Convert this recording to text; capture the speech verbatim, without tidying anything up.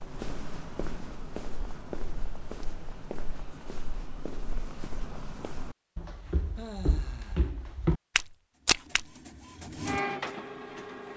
(no speech)